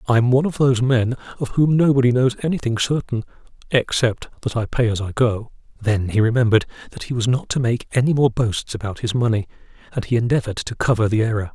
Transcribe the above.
I'm one of those men of whom nobody knows anything certain, except that I pay as I go." Then he remembered that he was not to make any more boasts about his money, and he endeavoured to cover the error.